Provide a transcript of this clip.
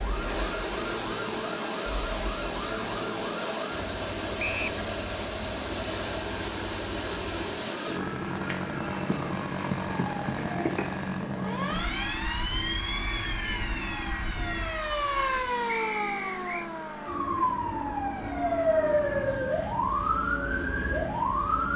(no speech)